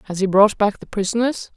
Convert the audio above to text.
Has he brought back the prisoners?